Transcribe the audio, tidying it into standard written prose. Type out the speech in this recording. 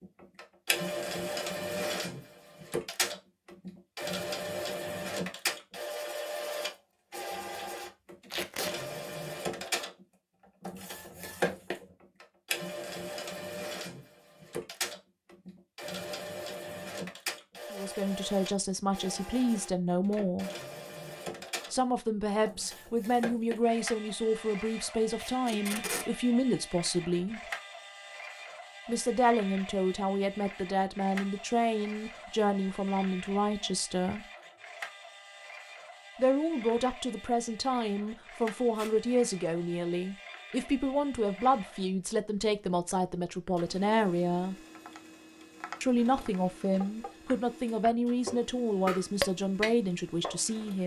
He was going to tow just as much as he pleased and no more. Some of them, perhaps, with men whom your grace only saw for a brief space of time, a few minutes possibly. Mr. Dellingham told how he had met the dead man in the train, journeying from London to Wrychester. They're all brought up to the present time, from 400 years ago nearly. If people want to have blood feuds, let them take them outside the metropolitan area. Truly nothing of him. Could not think of any reason at all why this Mr. John Braden should wish to see him.